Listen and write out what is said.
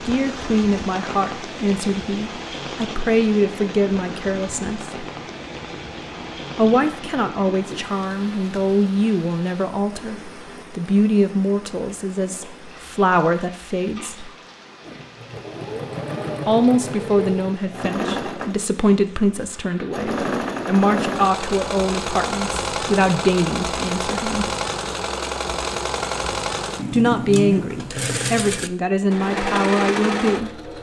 Dear Queen of my heart, answered he, I pray you to forgive my carelessness. A wife cannot always charm, and though you will never alter, the beauty of mortals is as flower that fades. Almost before the gnome had finished, the disappointed princess turned away and marched off to her own apartments without deigning to answer him. Do not be angry. Everything that is in my power I will do.